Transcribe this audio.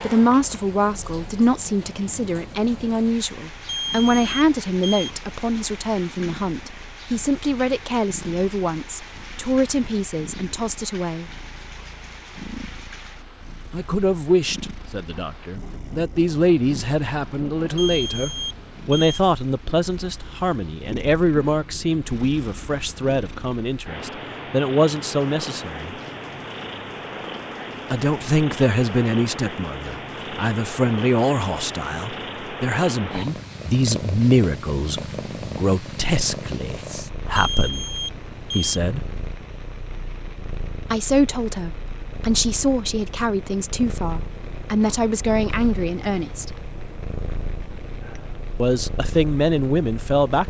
but the masterful rascal did not seem to consider it anything unusual, and when I handed him the note upon his return from the hunt, he simply read it carelessly over once, tore it in pieces, and tossed it away. "I could have wished," said the doctor, "that these ladies had happened a little later." When they thought in the pleasantest harmony, and every remark seemed to weave a fresh thread of common interest, then it wasn't so necessary. "I don't think there has been any stepmother, either friendly or hostile. There hasn't been. These miracles grotesquely happen," he said. I so told her, and she saw she had carried things too far, and that I was growing angry in earnest. Was a thing men and women fell back